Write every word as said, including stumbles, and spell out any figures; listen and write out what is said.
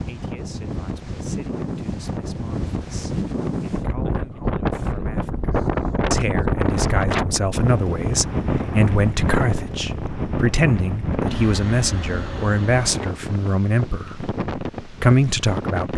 A T S advised Placidia to dismiss Boniface and call him home from Africa. His hair and disguised himself in other ways, and went to Carthage, pretending that he was a messenger or ambassador from the Roman Emperor, coming to talk about